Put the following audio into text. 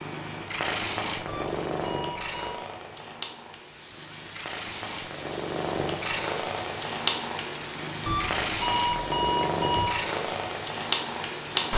(no speech)